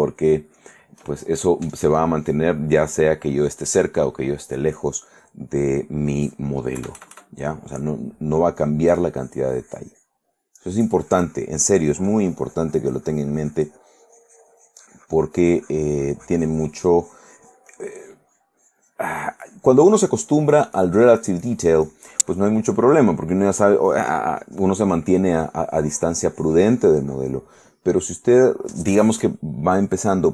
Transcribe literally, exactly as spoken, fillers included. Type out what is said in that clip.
porque pues eso se va a mantener ya sea que yo esté cerca o que yo esté lejos de mi modelo, ¿ya? O sea, no, no va a cambiar la cantidad de detalle. Eso es importante, en serio, es muy importante que lo tenga en mente porque eh, tiene mucho... Eh, cuando uno se acostumbra al relative detail, pues no hay mucho problema, porque uno ya sabe, uno se mantiene a, a, a distancia prudente del modelo. Pero si usted, digamos que va empezando